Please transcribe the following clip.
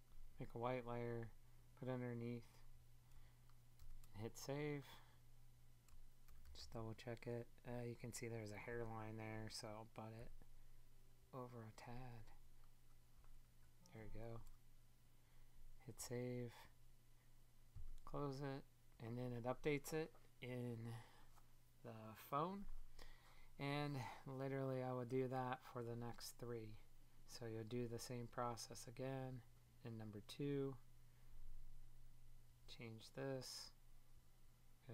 make a white layer, put underneath, hit save. Just double check it. You can see there's a hairline there, so I'll butt it over a tad. There we go. Hit save, close it, and then it updates it in the phone. And literally I would do that for the next 3. So you'll do the same process again in number 2. Change this.